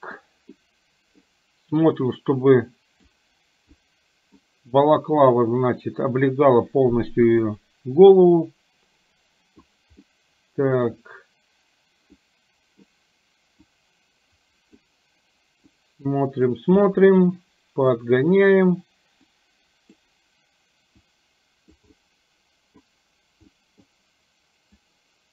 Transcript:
Смотрим, чтобы балаклава, значит, облегала полностью ее голову. Так. Смотрим, подгоняем.